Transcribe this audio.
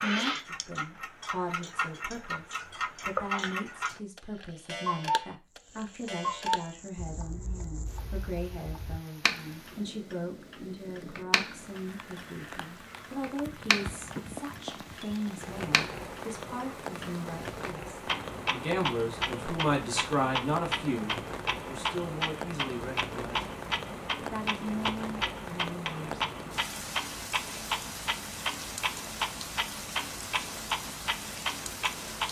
Magically, God had so purposed that thou madest his purpose of manifest. After that she bowed her head on her hand, her grey hair fell down, and she broke into a paroxysm of weeping. But although he is such a famous man, his heart was in the right place. The gamblers, of whom I described not a few, were still more easily recognized. That is many years ago.